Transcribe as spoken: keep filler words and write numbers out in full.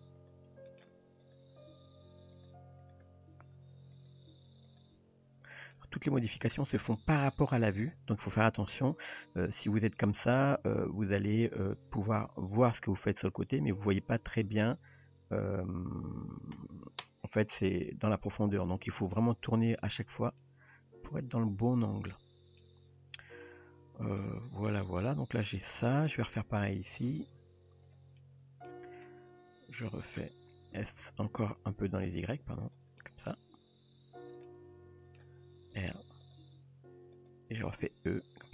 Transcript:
Toutes les modifications se font par rapport à la vue, donc il faut faire attention. Euh, si vous êtes comme ça, euh, vous allez euh, pouvoir voir ce que vous faites sur le côté, mais vous ne voyez pas très bien. Euh, en fait, c'est dans la profondeur, donc il faut vraiment tourner à chaque fois pour être dans le bon angle. Euh, voilà, voilà. Donc là, j'ai ça. Je vais refaire pareil ici. Je refais S encore un peu dans les Y, pardon, comme ça. R. Et je refais E.